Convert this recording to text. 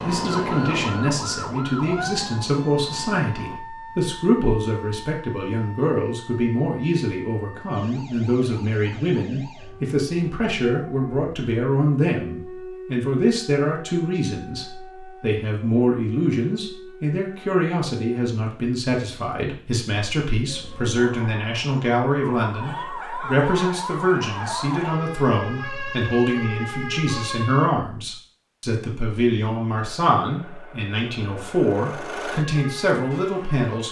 This is a condition necessary to the existence of all society. The scruples of respectable young girls could be more easily overcome than those of married women if the same pressure were brought to bear on them. And for this there are 2 reasons. They have more illusions, and their curiosity has not been satisfied. His masterpiece, preserved in the National Gallery of London, represents the Virgin seated on the throne and holding the infant Jesus in her arms. At the Pavilion Marsan in 1904, contains several little panels